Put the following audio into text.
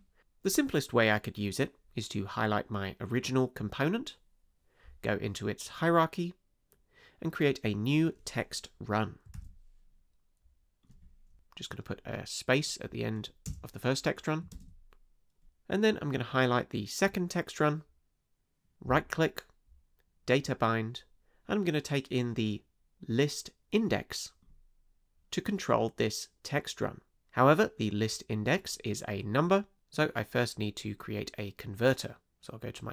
The simplest way I could use it is to highlight my original component, go into its hierarchy, and create a new text run. I'm just going to put a space at the end of the first text run. And then I'm going to highlight the second text run, right-click, data bind, and I'm going to take in the list index to control this text run. However, the list index is a number, so I first need to create a converter. So I'll go to my